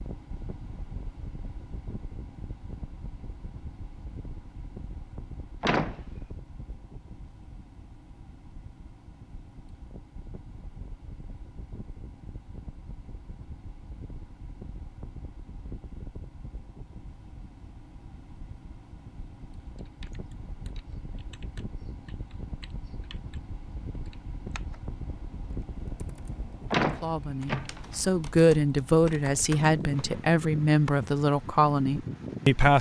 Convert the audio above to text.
Clawbunny, so good and devoted as he had been to every member of the little colony. He passed